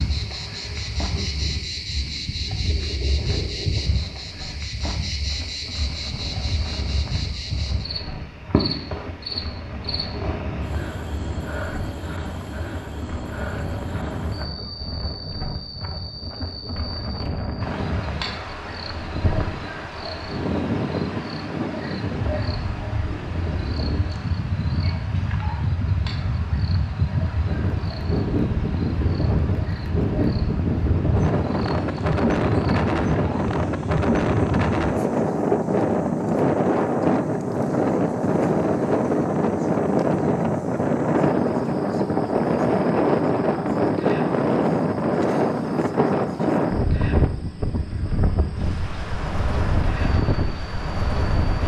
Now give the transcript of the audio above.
(no speech)